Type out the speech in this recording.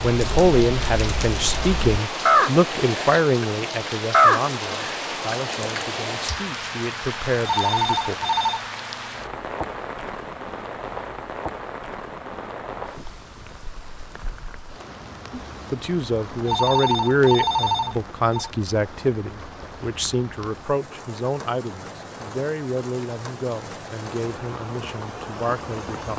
When Napoleon, having finished speaking, looked inquiringly at the Russian envoy, Balashëv began a speech he had prepared long before. Kutuzov, who was already weary of Bolkonsky's activity, which seemed to reproach his own idleness, very readily let him go, and gave him a mission to Barclay de Tolly.